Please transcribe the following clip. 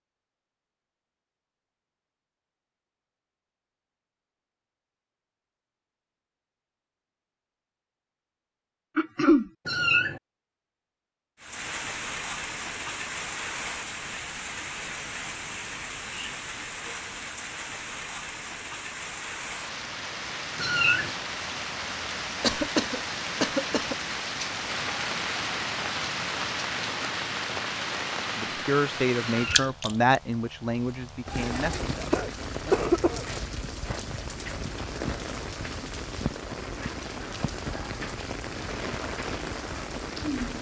Pure state of nature from that in which languages became necessary.